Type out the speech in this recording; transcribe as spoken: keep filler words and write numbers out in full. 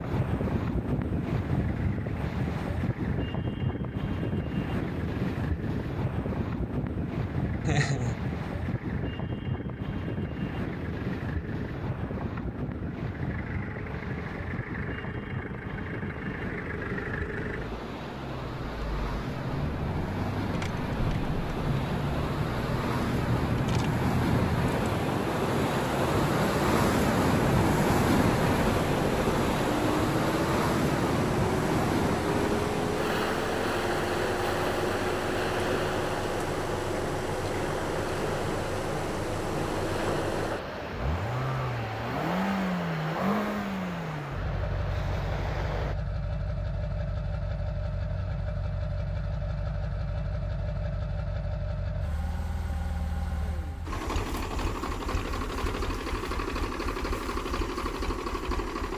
(no speech)